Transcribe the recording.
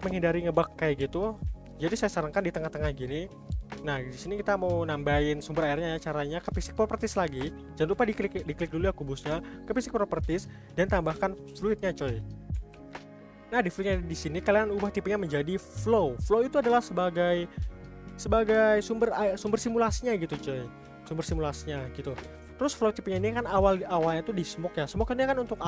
menghindari ngebug kayak gitu, jadi saya sarankan di tengah-tengah gini. Nah, di sini kita mau nambahin sumber airnya ya. Caranya ke Physics Properties lagi. Jangan lupa diklik dulu ya kubusnya, ke Physics Properties dan tambahkan fluidnya, coy. Nah, di fluidnya di sini kalian ubah tipenya menjadi flow. Flow itu adalah sebagai sumber simulasinya gitu, coy. Sumber simulasinya gitu. Terus flow tipenya ini kan awalnya tuh di smoke ya. Smoke ini kan untuk